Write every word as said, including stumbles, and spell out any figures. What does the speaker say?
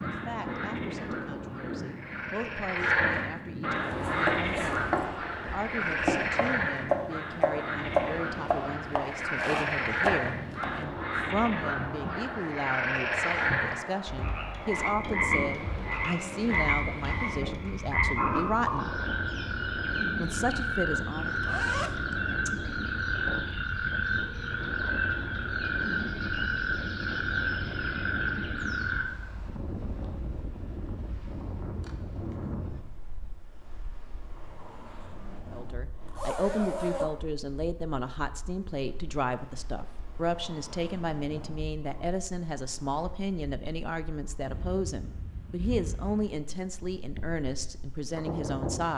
In fact, after such a controversy, both parties went after each other in one arguments to him being carried on at the very top of one's voice to enable him to hear, and from him being equally loud in the excitement of the discussion, he has often said, "I see now that my position was absolutely rotten." When such a fit is on I opened the three filters and laid them on a hot steam plate to dry with the stuff. Corruption is taken by many to mean that Edison has a small opinion of any arguments that oppose him, but he is only intensely in earnest in presenting his own side.